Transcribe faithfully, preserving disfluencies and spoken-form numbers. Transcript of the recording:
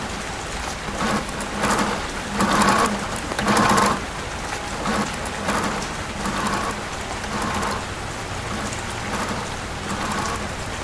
(no speech)